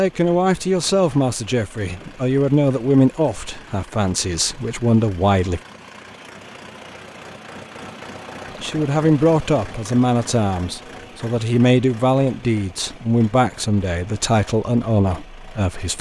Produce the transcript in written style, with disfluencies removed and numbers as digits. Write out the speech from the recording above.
Taking a wife to yourself, Master Geoffrey, or you would know that women oft have fancies which wander widely. She would have him brought up as a man-at-arms, so that he may do valiant deeds and win back some day the title and honour of his